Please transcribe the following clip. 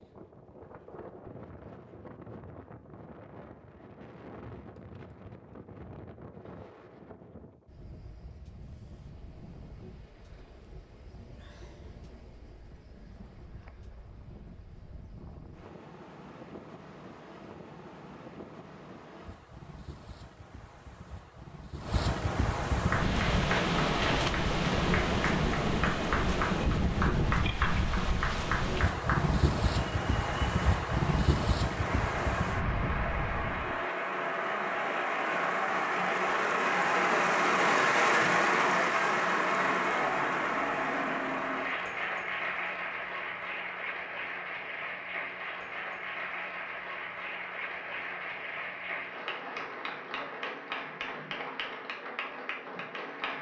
(no speech)